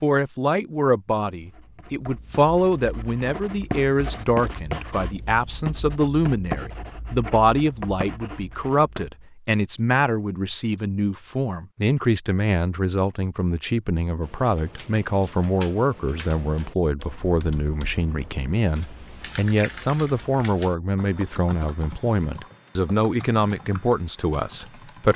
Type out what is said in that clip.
For if light were a body, it would follow that whenever the air is darkened by the absence of the luminary, the body of light would be corrupted, and its matter would receive a new form. The increased demand resulting from the cheapening of a product may call for more workers than were employed before the new machinery came in, and yet some of the former workmen may be thrown out of employment. It is of no economic importance to us, but